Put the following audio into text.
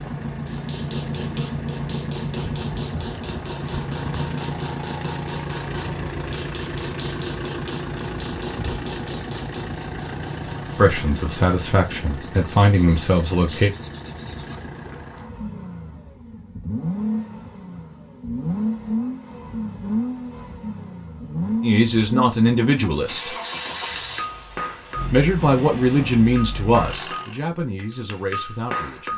Expressions of satisfaction at finding themselves located. Is not an individualist. Measured by what religion means to us, the Japanese is a race without religion.